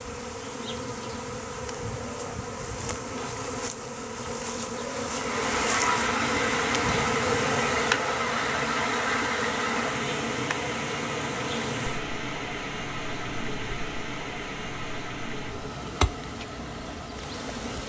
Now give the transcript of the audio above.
(no speech)